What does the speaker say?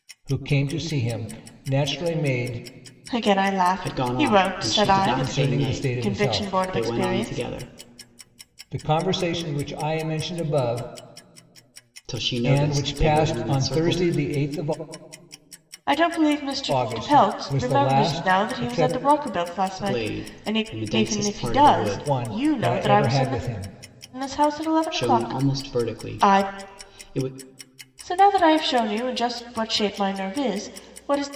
who came to see him, naturally made... Again I laughed. He wrote, said I, Conviction Board of Experience. The conversation which I mentioned above, and which passed on Thursday the 8th of August. I don't believe Mr. Peltz remembers now that he was at the Rockerbilt last night, and even if he does, you know that I was in this house at 11 o'clock. Almost vertically. So now that I have shown you in just what shape my nerve is, what is